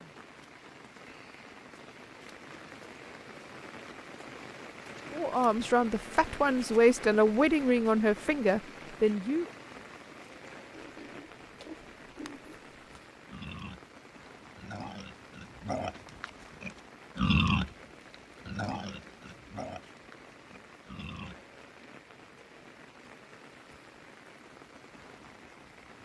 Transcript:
4 arms round the fat one's waist and a wedding ring on her finger, then you...